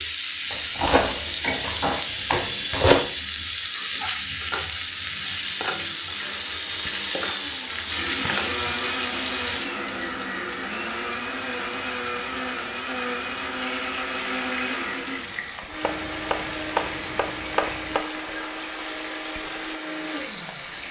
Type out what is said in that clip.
(no speech)